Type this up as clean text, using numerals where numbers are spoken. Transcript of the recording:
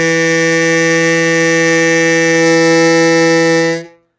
(no speech)